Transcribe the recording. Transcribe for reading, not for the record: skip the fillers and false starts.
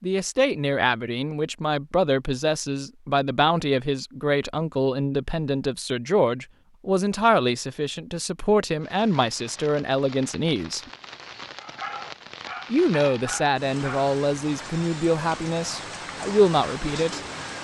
The estate near Aberdeen, which my brother possesses by the bounty of his great-uncle independent of Sir George, was entirely sufficient to support him and my sister in elegance and ease. You know the sad end of all Leslie's connubial happiness. I will not repeat it.